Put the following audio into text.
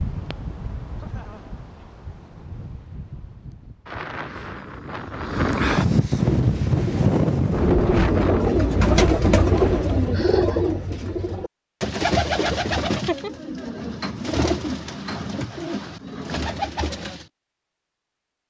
(no speech)